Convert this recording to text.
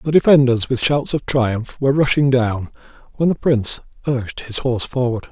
The defenders with shouts of triumph were rushing down, when the prince urged his horse forward.